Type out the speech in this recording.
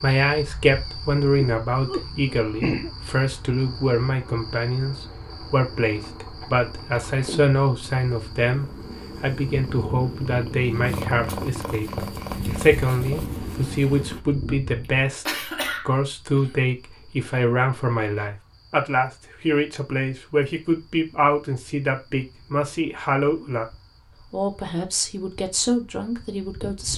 My eyes kept wandering about eagerly, first to look where my companions were placed, but as I saw no sign of them, I began to hope that they might have escaped. Secondly, to see which would be the best course to take if I ran for my life. At last, he reached a place where he could peep out and see that big, mossy, hollow log. Or perhaps he would get so drunk that he would go to sleep.